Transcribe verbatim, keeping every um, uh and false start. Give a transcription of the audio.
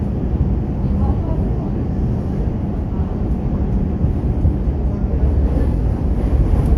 (no speech)